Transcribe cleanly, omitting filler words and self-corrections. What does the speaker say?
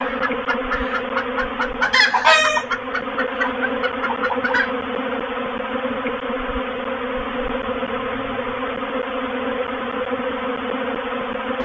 (no speech)